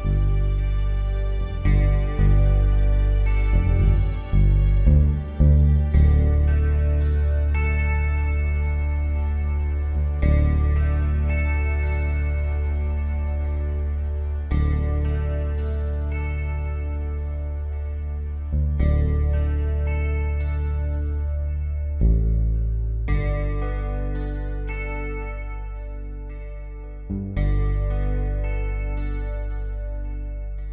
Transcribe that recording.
(no speech)